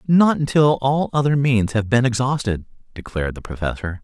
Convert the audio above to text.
Not until all other means have been exhausted, declared the professor.